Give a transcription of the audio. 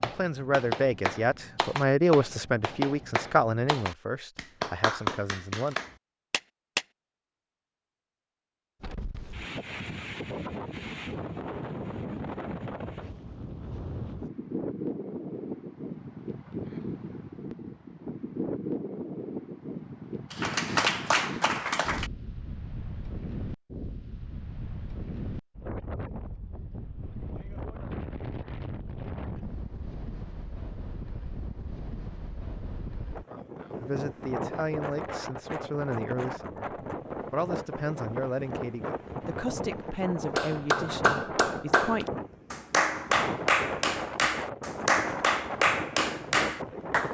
Plans are rather vague as yet, but my idea was to spend a few weeks in Scotland and England first. I have some cousins in London. Visit the Italian lakes in Switzerland in the early summer. But all this depends on your letting Katie go. The caustic pens of erudition is quite...